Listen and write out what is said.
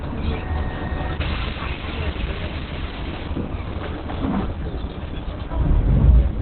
(no speech)